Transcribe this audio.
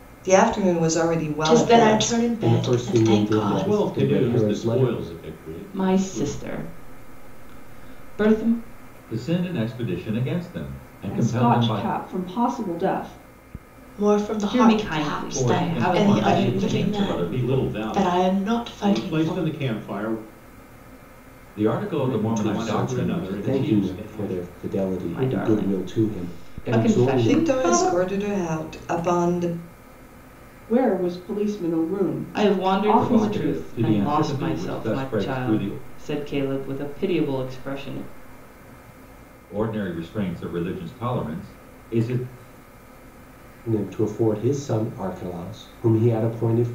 The afternoon was already well advanced. Just then I turn in bed, and thank God. My sister. Bertham. To send an expedition against them and compel them by cap from possible death. More from the heart, perhaps, than any other living man. But I am not fighting for the campfire. The article of the Mormonite doctrine thanking them for their fidelity and goodwill to him. Victor escorted her out upon the... Where was Policeman O'Roon? I have wandered from the truth and lost myself, my child, said Caleb with a pitiable expression. Ordinary restraints of religion's tolerance, is it... And then to afford his son Archelaus, whom he had appointed